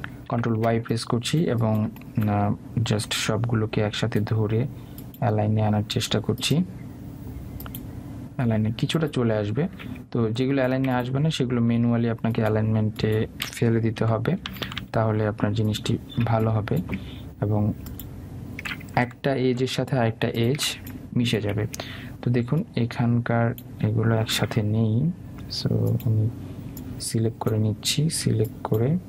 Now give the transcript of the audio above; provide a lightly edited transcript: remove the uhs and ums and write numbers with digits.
Control Y press করছি এবং just সবগুলোকে একসাথে ধরে অ্যালাইনে আনার চেষ্টা করছি। অ্যালাইনে কিছুটা চলে আসবে, তো যেগুলো অ্যালাইনে আসবে না সেগুলো ম্যানুয়ালি আপনাকে অ্যালাইনমেন্টে ফেলে দিতে হবে, তাহলে আপনার জিনিসটি ভালো হবে এবং একটা এজের সাথে আরেকটা এজ মিশে যাবে। তো দেখুন এখানকার এগুলো একসাথে নেই, সো আমি সিলেক্ট করে নিচ্ছি, সিলেক্ট করে